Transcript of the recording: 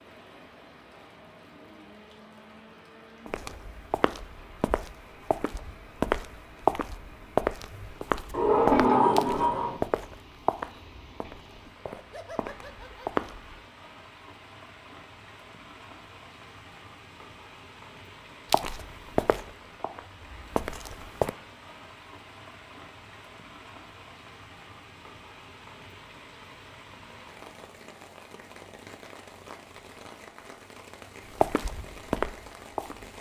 (no speech)